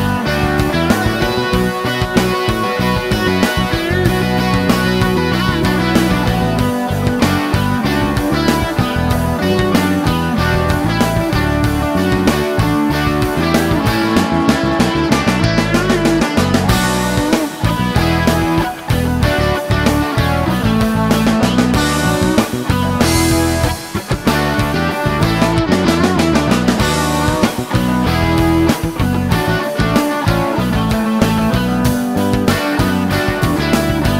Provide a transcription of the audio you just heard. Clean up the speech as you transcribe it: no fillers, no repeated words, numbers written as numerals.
(no speech)